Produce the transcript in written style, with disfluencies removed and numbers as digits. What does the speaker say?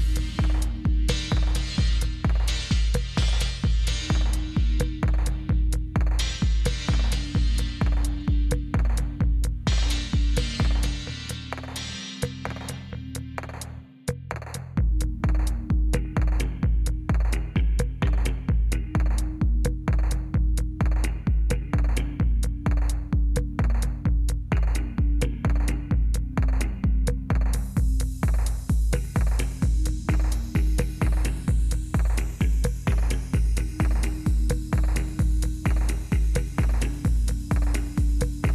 (no speech)